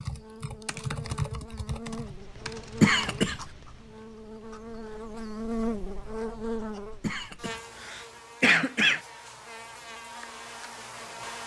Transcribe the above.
(no speech)